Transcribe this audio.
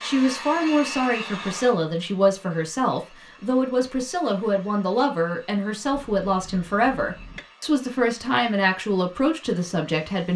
She was far more sorry for Priscilla than she was for herself, though it was Priscilla who had won the lover, and herself who had lost him forever. This was the first time an actual approach to the subject had been